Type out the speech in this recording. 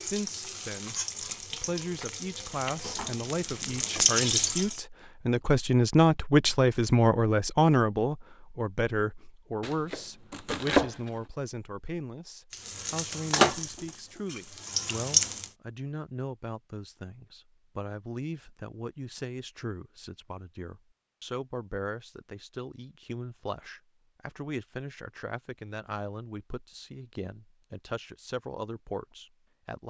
Since, then, the pleasures of each class and the life of each are in dispute, and the question is not which life is more or less honourable, or better or worse, but which is the more pleasant or painless, how shall we know who speaks truly? Well, I do not know about those things, but I believe that what you say is true, said Spotted Deer. So barbarous that they still eat human flesh. After we had finished our traffic in that island we put to sea again, and touched at several other ports. At